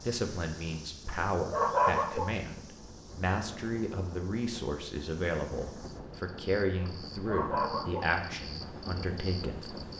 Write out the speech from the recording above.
Discipline means power at command, mastery of the resources available for carrying through the action undertaken.